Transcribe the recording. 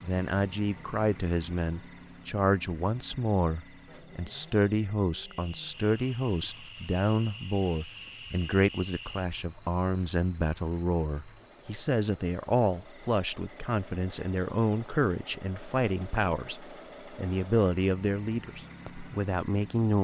Then Ajib cried to his men, "Charge once more!" and sturdy host on sturdy host down bore, and great was the clash of arms and battle roar. He says that they are all flushed with confidence in their own courage and fighting powers, and the ability of their leaders. Without making noise